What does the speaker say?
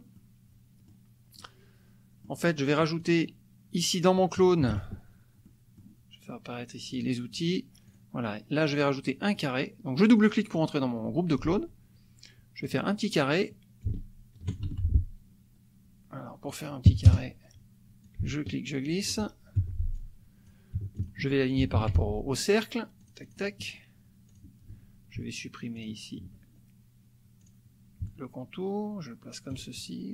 En fait, je vais rajouter ici dans mon clone, je vais faire apparaître ici les outils, voilà, là je vais rajouter un carré, donc je double-clique pour entrer dans mon groupe de clones, je vais faire un petit carré, alors pour faire un petit carré, je clique, je glisse, je vais l'aligner par rapport au cercle, tac tac, je vais supprimer ici le contour, je le place comme ceci,